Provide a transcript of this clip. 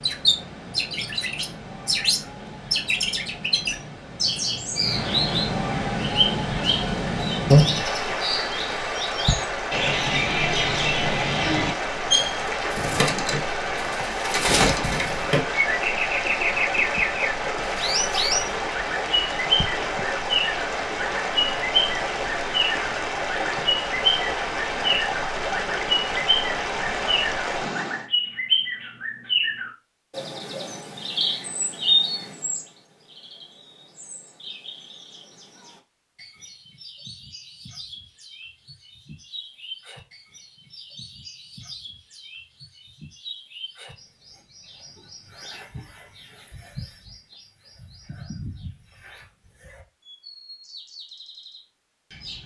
(no speech)